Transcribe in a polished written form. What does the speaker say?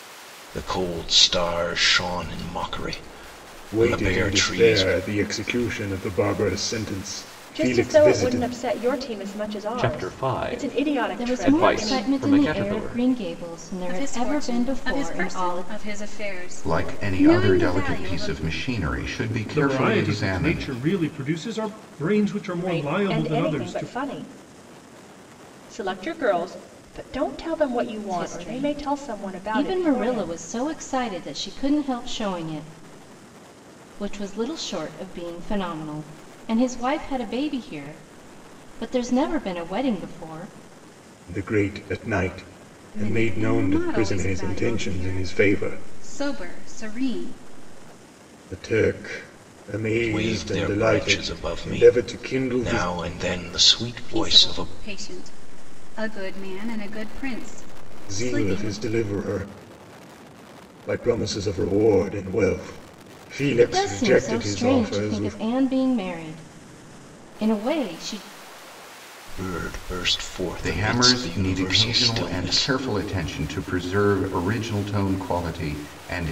The cold stars shone in mockery. Waiting in despair at the execution of the barbarous sentence, just as though it wouldn't upset your team as much as ours. Chapter 5. It's an idiotic trip. There was more excitement in the air at Green Gables than there had ever been before in all of his affairs. Like any other delicate piece of machinery, should be carefully examined. The nature really produces are brains which are more liable than others to funny. Select your girls, but don't tell them what you want, or they may tell someone about it. Even Marilla was so excited that she couldn't help showing it, which was little short of being phenomenal. And his wife had a baby here, but there's never been a wedding before. The great at night had made known to the prisoner his intentions in his favor. Sober, serene. The Turk, amazed and delighted, endeavored to kindle now and then the sweet voice of a patient, a good man and a good prince. Zeal of his deliverer, by promises of reward and wealth. Felix rejected his offers. To think of Anne being married. In a way, she... Bird burst forth. The hammers need occasional and careful attention to preserve original tone quality and